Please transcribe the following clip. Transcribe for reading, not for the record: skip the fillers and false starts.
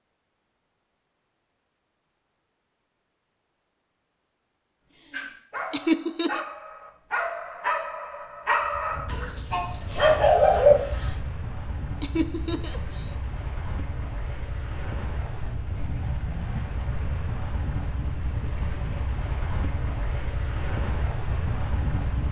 (no speech)